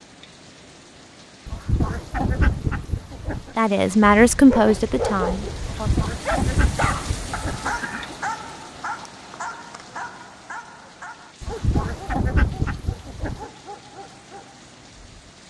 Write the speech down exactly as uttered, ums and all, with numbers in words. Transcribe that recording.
That is, matters composed at the time.